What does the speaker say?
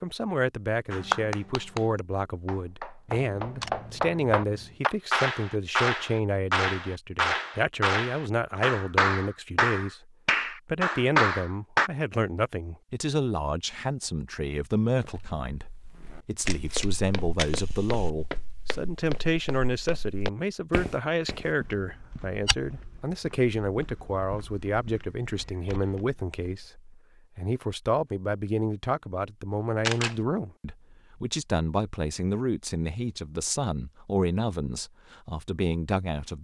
From somewhere at the back of the shed, he pushed forward a block of wood. And, standing on this, he fixed something to the short chain I had noted yesterday. Naturally, I was not idle during the next few days. But at the end of them, I had learnt nothing. It is a large, handsome tree of the myrtle kind. Its leaves resemble those of the laurel. Sudden temptation or necessity may subvert the highest character, I answered. On this occasion I went to Quarles with the object of interesting him in the Withan case, and he forestalled me by beginning to talk about it the moment I entered the room. Which is done by placing the roots in the heat of the sun, or in ovens, after being dug out of